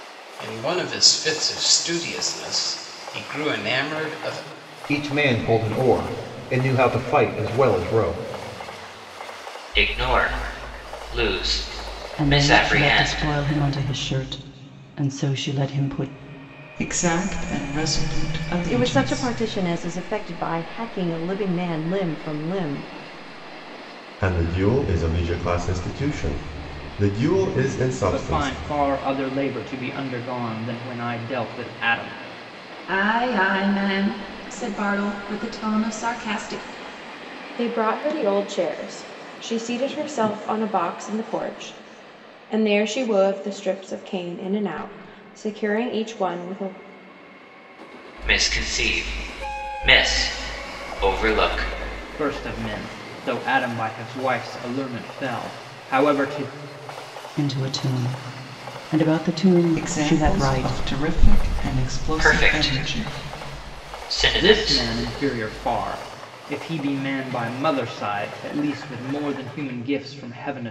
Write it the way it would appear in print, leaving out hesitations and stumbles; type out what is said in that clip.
In one of his fits of studiousness, he grew enamored of... Each man pulled an oar, and knew how to fight as well as row. Ignore. Lose. And misapprehend. Let the spoil him onto his shirt, and so she let him put... exact and resolute allegiance. It was such a partition as is effected by hacking a living man limb from limb. And the duel is a leisure class institution. The duel is in substance. But find far other labor to be undergone than when I dealt with Adam. Aye, aye, ma'am, said Bartle with a tone of sarcastic. They brought her the old chairs. She seated herself on a box in the porch, and there she wove the strips of cane in and out, securing each one with a... Misconceive. Miss. Overlook. First of men, though Adam by his wife's allurement fell, however to... into a tomb. And about the tomb she had right of terrific and explosive energy. This man inferior far, if he be man by mother's side, at least with more than human gifts from heaven